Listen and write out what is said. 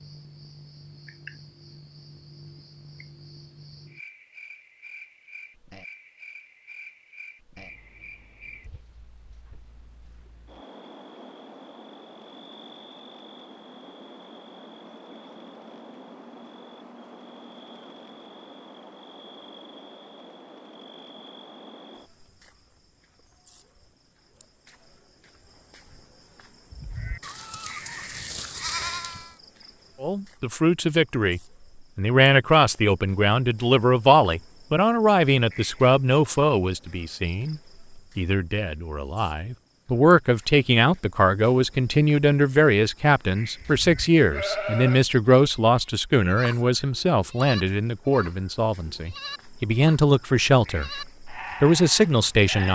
The fruits of victory, and they ran across the open ground to deliver a volley. But on arriving at the scrub, no foe was to be seen, either dead or alive. The work of taking out the cargo was continued under various captains for 6 years, and then Mr. Grose lost a schooner and was himself landed in the court of insolvency. He began to look for shelter. There was a signal station